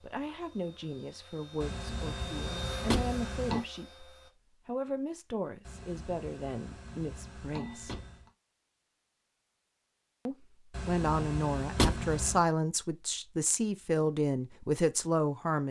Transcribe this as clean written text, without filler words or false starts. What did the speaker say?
But I have no genius for woods or fields, and I am afraid of sheep. However, Miss Doris is better than Miss Brace." Went on Honora, after a silence which the sea filled in with its low harmony.